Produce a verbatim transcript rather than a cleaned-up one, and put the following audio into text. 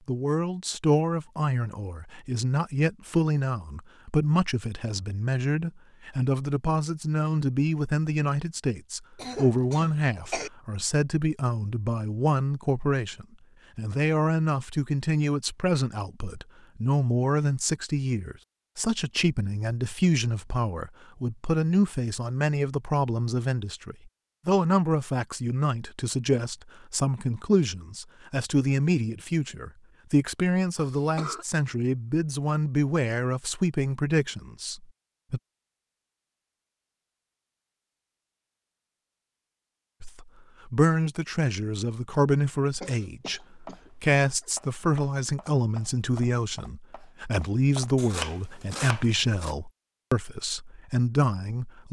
The world's store of iron ore is not yet fully known, but much of it has been measured, and of the deposits known to be within the United States, over one half are said to be owned by one corporation, and they are enough to continue its present output no more than sixty years. Such a cheapening and diffusion of power would put a new face on many of the problems of industry, though a number of facts unite to suggest some conclusions as to the immediate future. The experience of the last century bids one beware of sweeping predictions. Burns the treasures of the Carboniferous Age, casts the fertilizing elements into the ocean, and leaves the world an empty shell, surface, and dying